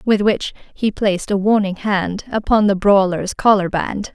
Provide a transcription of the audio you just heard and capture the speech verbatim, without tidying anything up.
with which he placed a warning hand upon the brawler's collarband.